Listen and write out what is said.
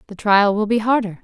the trial will be harder.